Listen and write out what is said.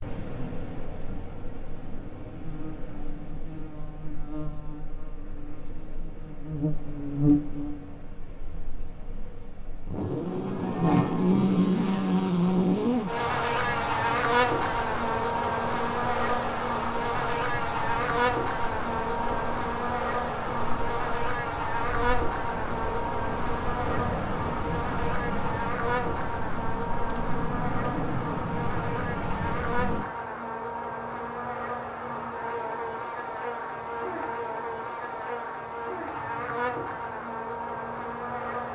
(no speech)